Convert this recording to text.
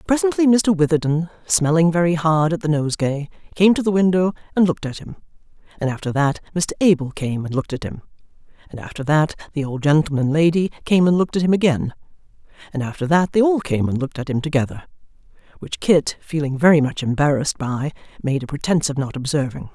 Presently Mr. Witherden, smelling very hard at the nosegay, came to the window and looked at him, and after that Mr. Abel came and looked at him, and after that the old gentleman and lady came and looked at him again, and after that they all came and looked at him together, which Kit, feeling very much embarrassed by, made a pretence of not observing.